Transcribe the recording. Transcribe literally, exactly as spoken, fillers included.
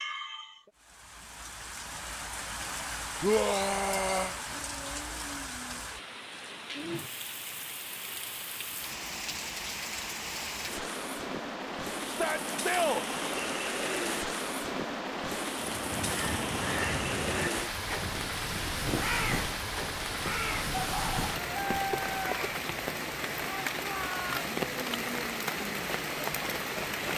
Stand still!